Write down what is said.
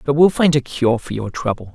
but we'll find a cure for your trouble.